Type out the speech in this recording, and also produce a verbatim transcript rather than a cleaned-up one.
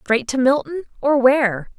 Straight to Milton or where?